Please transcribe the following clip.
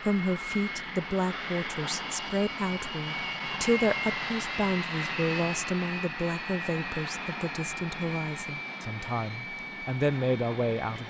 From her feet the black waters spread outward till their utmost boundaries were lost among the blacker vapors of the distant horizon. Some time, and then made our way out of